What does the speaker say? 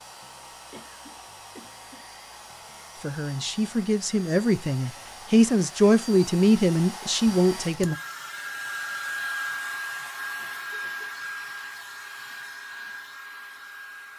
for her, and she forgives him everything and hastens joyfully to meet him, and she won't take him.